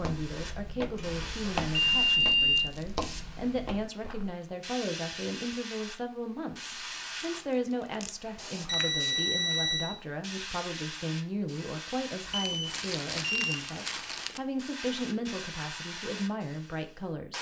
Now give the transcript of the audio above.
horn beetles are capable of feeling on their top teeth for each other, and that ants recognize their fellows after an interval of several months. Hence there is no abstract improbability in the Lepidoptera, which probably stand nearly or quite as high in the scale as these insects, having sufficient mental capacity to admire bright colors.